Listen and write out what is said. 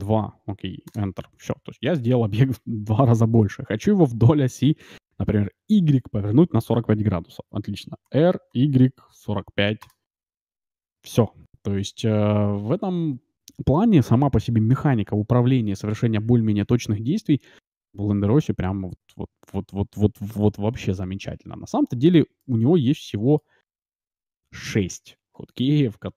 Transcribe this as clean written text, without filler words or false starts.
2, окей, Enter, все. То есть я сделал объект в 2 раза больше. Хочу его вдоль оси, например, Y повернуть на 45 градусов. Отлично. R, Y, 45. Все. То есть в этом плане сама по себе механика управления, совершения более-менее точных действий в BlenderOS прям вот вообще замечательно. На самом-то деле у него есть всего 6 хоткеев,